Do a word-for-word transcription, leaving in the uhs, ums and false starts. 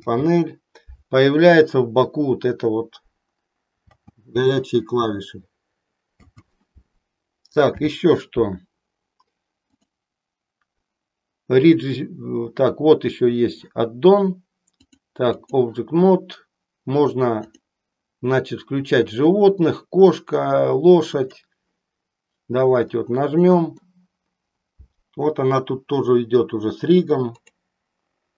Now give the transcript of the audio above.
панель. Появляется в боку вот это вот горячие клавиши. Так, еще что. Так, вот еще есть аддон. Так, Object Mode. Можно, значит, включать животных, кошка, лошадь. Давайте вот нажмем. Вот она тут тоже идет уже с ригом.